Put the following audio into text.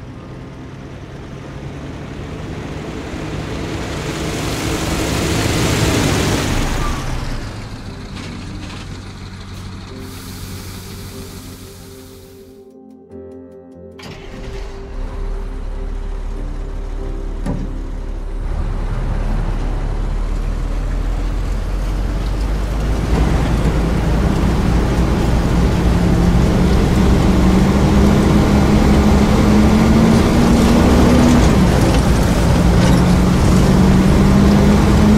(no speech)